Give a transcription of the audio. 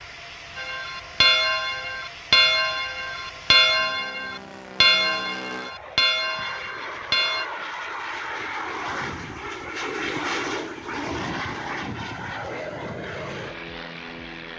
(no speech)